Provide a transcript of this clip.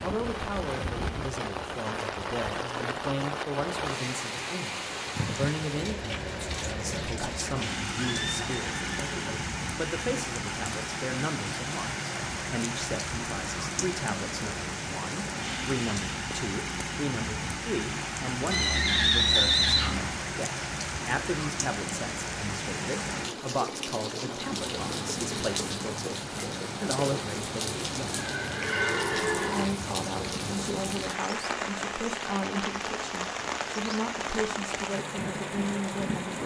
Although the power of the invisible form of the dead has been claimed for what is within the king, burning of any candles is supposed to summon the spirit of everybody. But the faces of the tablets bear numbers of marks, and each set comprises 3 tablets numbered 1, 3 numbered 2, 3 numbered 3, and 1 mark with heretics on it. Death. After these tablet sets are demonstrated, a box called the tablet box is placed before the and all is ready for the exam. Anne called out when she entered the house, and she pushed on into the kitchen. She had not the patience to wait for her to bring in the